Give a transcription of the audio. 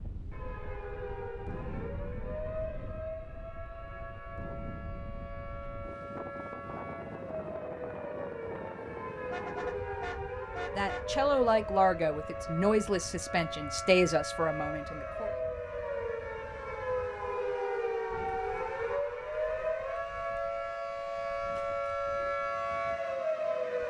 That cello-like Largo with its noiseless suspension stays us for a moment in the court.